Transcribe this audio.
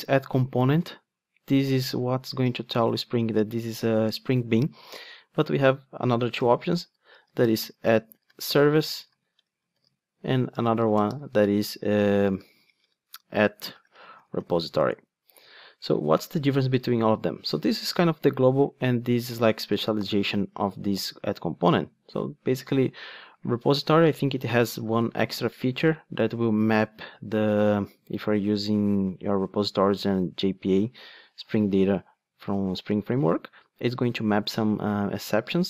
add component. This is what's going to tell Spring that this is a Spring Bean. But we have another two options, that is add service, and another one that is add repository. So what's the difference between all of them? So this is kind of the global, and this is like specialization of this add component. So basically repository, I think it has one extra feature that will map the, if you're using your repositories and JPA Spring Data from Spring Framework, it's going to map some exceptions